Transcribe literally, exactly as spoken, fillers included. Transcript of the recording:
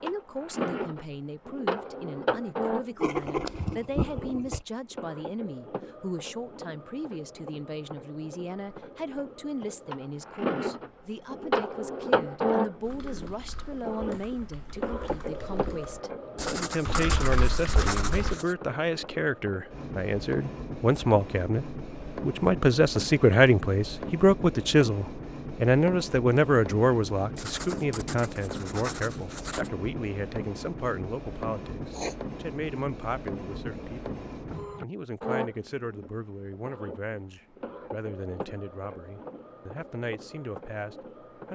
In the course of the campaign, they proved, in an unequivocal manner, that they had been misjudged by the enemy, who a short time previous to the invasion of Louisiana had hoped to enlist them in his cause. The upper deck was cleared, and the boarders rushed below on the main deck to complete their conquest. "Some temptation or necessity may subvert the highest character," I answered. "One small cabinet, which might possess a secret hiding place, he broke with the chisel, and I noticed that whenever a drawer was locked, the scrutiny of the contents was more careful. Doctor Wheatley had taken some part in local politics, which had made him unpopular with certain people, and he was inclined to consider the burglary one of revenge rather than intended robbery. Half the night seemed to have passed